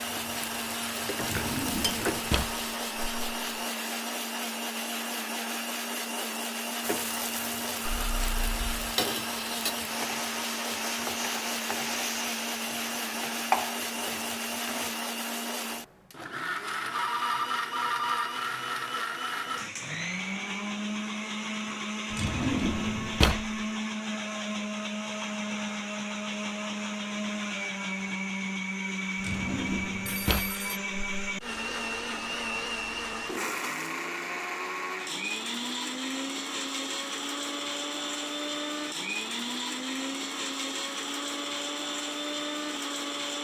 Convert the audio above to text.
(no speech)